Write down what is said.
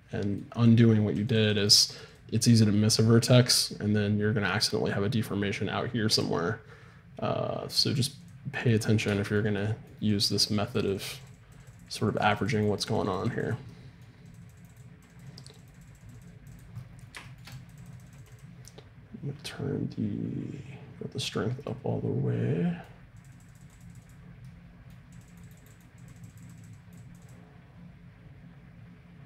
and undoing what you did is it's easy to miss a vertex, and then you're going to accidentally have a deformation out here somewhere. So just pay attention if you're going to use this method of sort of averaging what's going on here. I'm going to turn the strength up all the way.